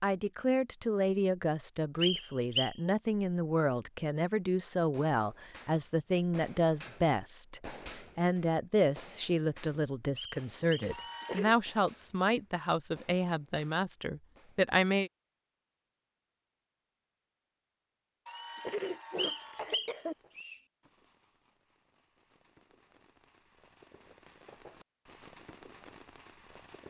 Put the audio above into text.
I declared to Lady Augusta briefly that nothing in the world can ever do so well as the thing that does best, and at this she looked a little disconcerted. "Thou shalt smite the house of Ahab thy master, that I may..."